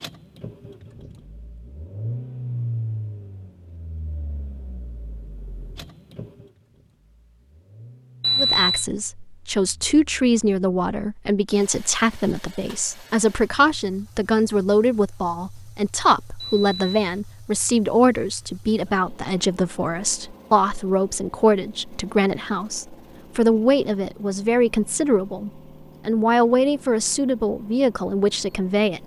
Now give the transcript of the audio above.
With axes, chose 2 trees near the water and began to attack them at the base. As a precaution, the guns were loaded with ball, and Top, who led the van, received orders to beat about the edge of the forest, cloth, ropes, and cordage to Granite House, for the weight of it was very considerable, and while waiting for a suitable vehicle in which to convey it,